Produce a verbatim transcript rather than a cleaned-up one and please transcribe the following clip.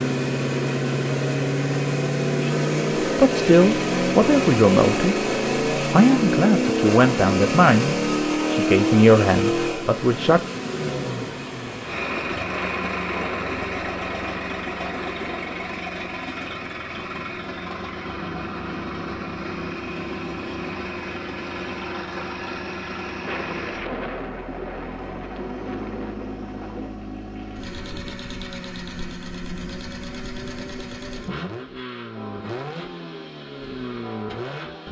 But still, whatever your motive, I am glad that you went down that mine. She gave me her hand, but with shock.